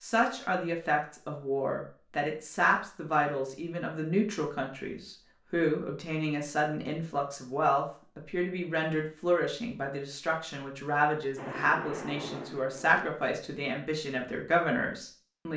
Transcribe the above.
Such are the effects of war, that it saps the vitals even of the neutral countries, who, obtaining a sudden influx of wealth, appear to be rendered flourishing by the destruction which ravages the hapless nations who are sacrificed to the ambition of their governors.